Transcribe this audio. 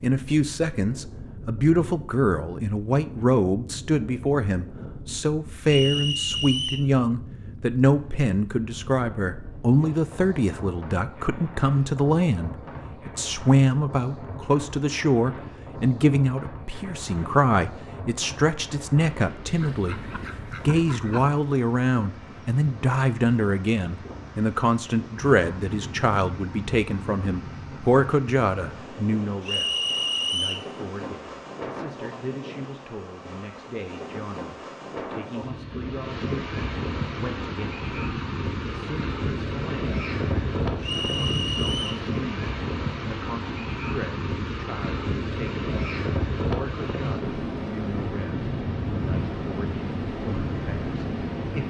In a few seconds, a beautiful girl in a white robe stood before him, so fair and sweet and young that no pen could describe her. Only the 30th little duck couldn't come to the land. It swam about close to the shore, and giving out a piercing cry, it stretched its neck up timidly, gazed wildly around, and then dived under again, in the constant dread that his child would be taken from him. Poor Kojata knew no rest, night or day. His sister did as she was told, and next day Johnny, taking his 3 dogs with him, went to get him. As soon as his family himself on his knees, in the constant dread that his child would be taken from him. Poor Kojata knew no rest, night or day.